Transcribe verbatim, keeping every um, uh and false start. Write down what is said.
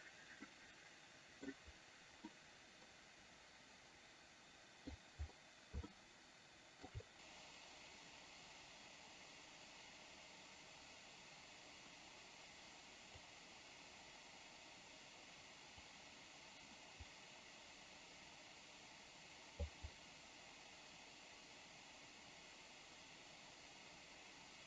(no speech)